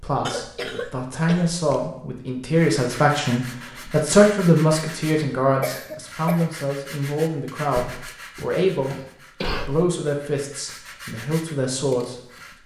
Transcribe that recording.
Plus, D'Artagnan saw with interior satisfaction that certain of the musketeers and guards, as found themselves involved in the crowd, were able, blows with their fists and the hilts of their swords,